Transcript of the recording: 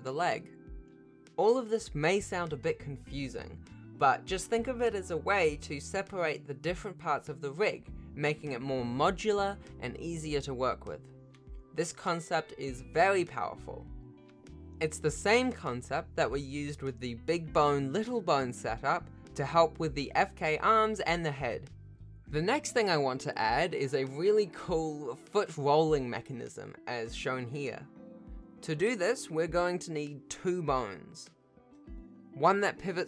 the leg. All of this may sound a bit confusing, but just think of it as a way to separate the different parts of the rig, making it more modular and easier to work with. This concept is very powerful. It's the same concept that we used with the big bone little bone setup to help with the FK arms and the head. The next thing I want to add is a really cool foot rolling mechanism, as shown here. To do this, we're going to need 2 bones. One that pivots